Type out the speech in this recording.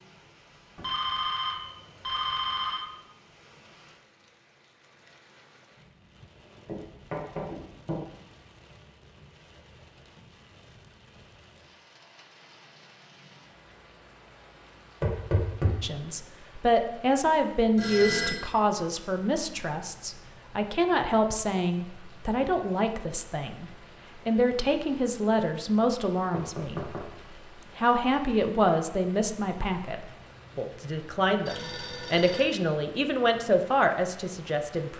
But as I have been used to causes for mistrusts, I cannot help saying that I don't like this thing, and their taking his letters most alarms me. How happy it was they missed my packet. Well, to decline them, and occasionally even went so far as to suggest improvement.